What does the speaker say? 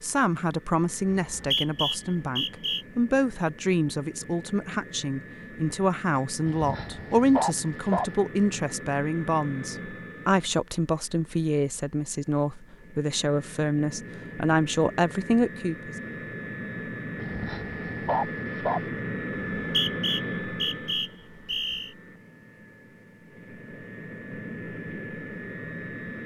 Sam had a promising nest egg in a Boston bank, and both had dreams of its ultimate hatching into a house and lot, or into some comfortable interest-bearing bonds. "I've shopped in Boston for years," said Mrs. North, with a show of firmness, "and I'm sure everything at Cooper's..."